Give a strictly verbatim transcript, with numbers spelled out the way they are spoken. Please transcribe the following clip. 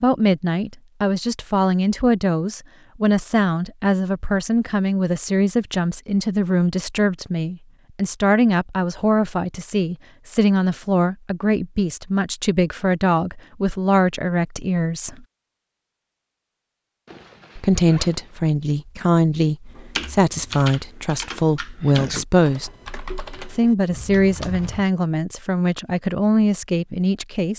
About midnight, I was just falling into a doze when a sound as of a person coming with a series of jumps into the room disturbed me, and starting up I was horrified to see, sitting on the floor, a great beast much too big for a dog, with large erect ears. Contented, friendly, kindly, satisfied, trustful, well-disposed. Nothing but a series of entanglements from which I could only escape in each case